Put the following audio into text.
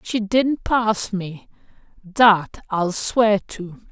She didn't pass me. That I'll swear to.